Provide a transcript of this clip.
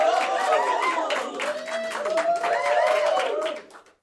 (no speech)